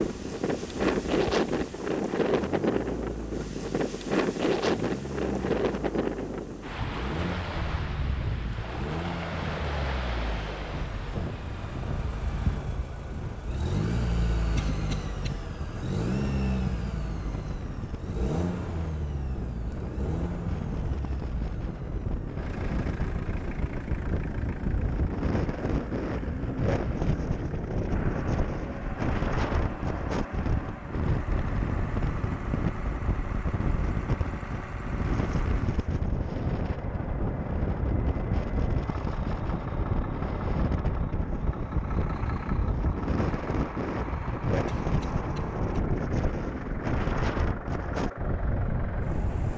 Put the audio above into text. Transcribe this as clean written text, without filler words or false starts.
(no speech)